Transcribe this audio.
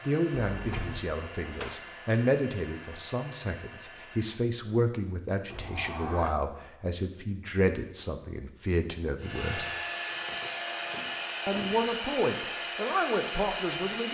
The old man bit his yellow fingers, and meditated for some seconds, his face working with agitation the while, as if he dreaded something and feared to know the worst. "And won a point, and I went partners with him